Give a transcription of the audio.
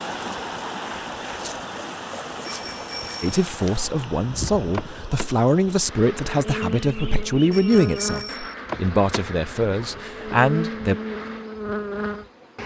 Creative force of one soul, the flowering of a spirit that has the habit of perpetually renewing itself, in barter for their furs, and their